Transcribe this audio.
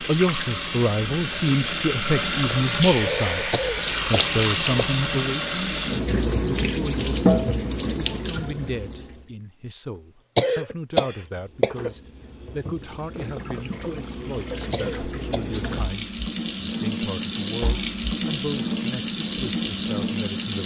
Aljosha's arrival seemed to affect even his moral side. Was there something awaiting? To be sure he would have long been dead in his soul. I have no doubt of that, because there could hardly have been two exploits of that peculiar kind in the same part of the world, and both connected with the South American